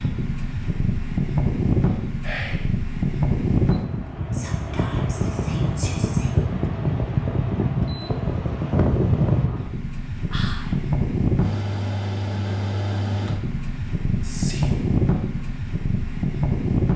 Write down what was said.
(no speech)